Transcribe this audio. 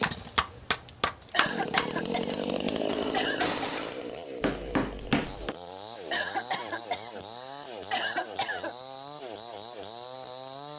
(no speech)